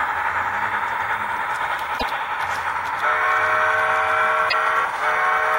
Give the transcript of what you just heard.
(no speech)